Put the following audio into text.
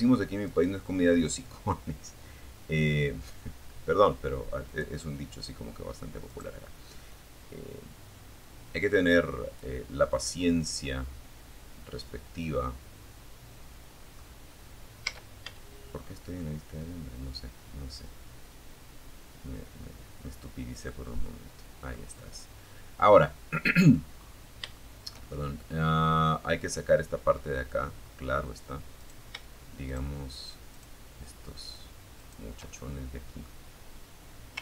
Decimos aquí en mi país, no es comida de hocicones. Perdón, pero es un dicho así como que bastante popular acá. Hay que tener la paciencia respectiva. ¿Por qué estoy en la lista de nombres? No sé. Me estupidicé por un momento. Ahí estás. Ahora, perdón, hay que sacar esta parte de acá. Claro está. Digamos, estos muchachones de aquí.